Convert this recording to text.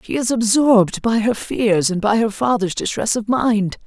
He is absorbed by her fears and by her father's distress of mind.